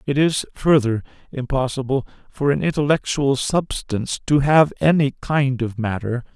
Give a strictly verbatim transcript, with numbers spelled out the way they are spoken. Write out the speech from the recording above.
It is, further, impossible for an intellectual substance to have any kind of matter,